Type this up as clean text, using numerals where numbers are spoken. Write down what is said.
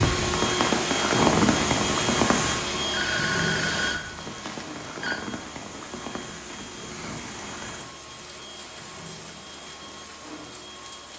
(no speech)